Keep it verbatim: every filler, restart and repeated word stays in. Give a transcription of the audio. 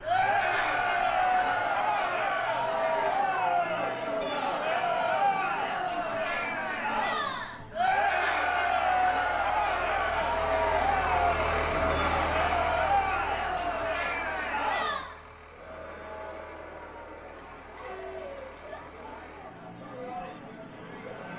(no speech)